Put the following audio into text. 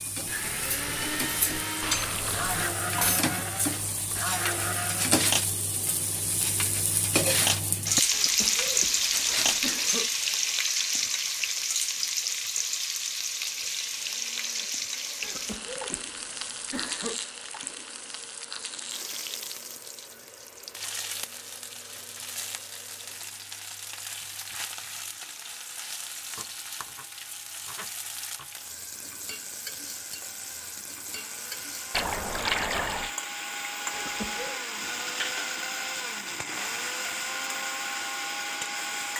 (no speech)